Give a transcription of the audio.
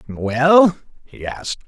"Well?" he asked.